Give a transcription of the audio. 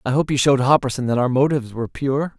I hope you showed Hopperson that our motives were pure.